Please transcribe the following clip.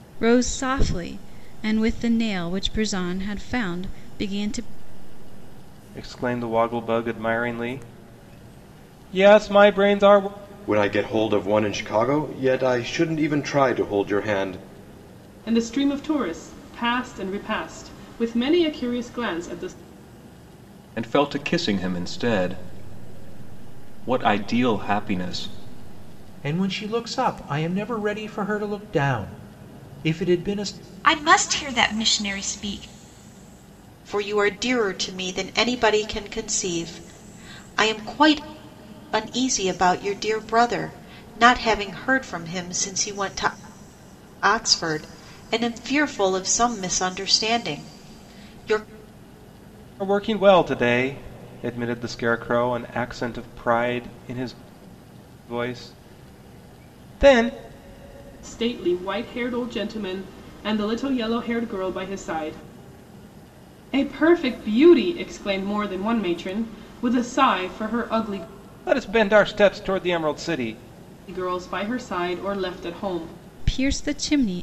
rose softly, and with the nail which Burzon had found began to... exclaimed the Woggle-Bug admiringly. Yes, my brains are... When I get hold of one in Chicago, yet I shouldn't even try to hold your hand. And the stream of tourists passed and repassed, with many a curious glance at the... and fell to kissing him instead. What ideal happiness! And when she looks up, I am never ready for her to look down. If it had been a... I must hear that missionary speak. For you are dearer to me than anybody can conceive. I am quite uneasy about your dear brother, not having heard from him since he went to Oxford, and am fearful of some misunderstanding. You're working well today, admitted the Scarecrow, an accent of pride in his voice. Then, stately white-haired old gentleman and the little yellow-haired girl by his side. A perfect beauty, exclaimed more than one matron, with a sigh for her ugly... Let us bend our steps toward the Emerald City. Girls by her side or left at home. Pierce the chimney